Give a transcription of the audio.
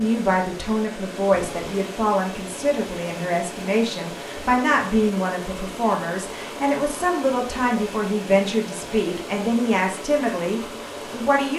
knew by the tone of her voice that he had fallen considerably in her estimation by not being one of the performers, and it was some little time before he ventured to speak, and then he asked timidly, "What do you